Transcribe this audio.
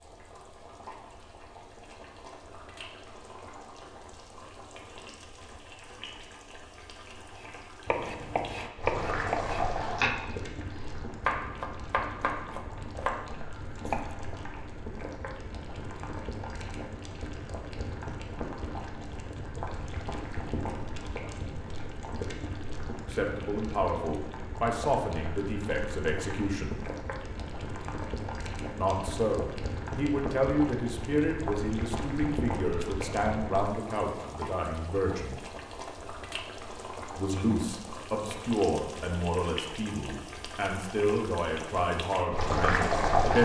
Acceptable and powerful by softening the defects of execution. Not so. He would tell you that his spirit was in the stooping figures that stand round the couch of the dying virgin. It was loose, obscure, and more or less feeble, and still, though I have tried hard to measure,